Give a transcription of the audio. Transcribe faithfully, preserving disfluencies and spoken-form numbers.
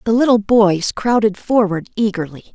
The little boys crowded forward eagerly.